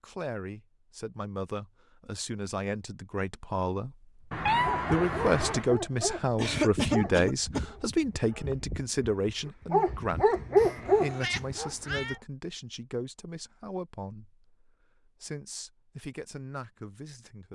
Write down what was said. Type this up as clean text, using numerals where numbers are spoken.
"Clary," said my mother, as soon as I entered the great parlour, "the request to go to Miss Howe's for a few days has been taken into consideration and granted in letting my sister know the condition she goes to Miss Howe upon, since if he gets a knack of visiting her